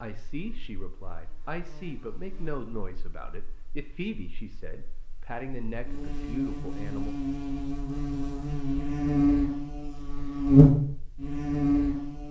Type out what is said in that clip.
"I see," she replied, "I see, but make no noise about it. If Phoebe," she said, patting the neck of the beautiful animal,